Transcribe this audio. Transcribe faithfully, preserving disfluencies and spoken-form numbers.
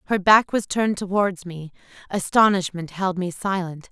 Her back was turned towards me. Astonishment held me silent.